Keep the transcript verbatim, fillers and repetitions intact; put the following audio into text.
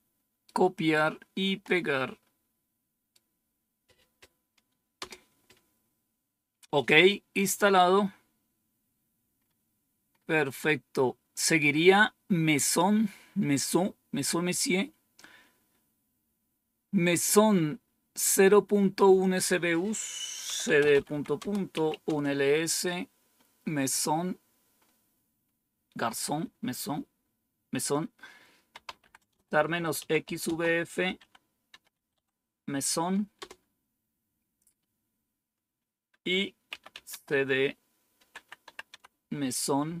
copiar y pegar. Ok, instalado. Perfecto. Seguiría Maison, Maison, Maison Messier. Maison cero punto uno S B U, C D punto punto, un L S, Maison, Garzón, Maison, Maison, dar menos X V F, Maison y C D Maison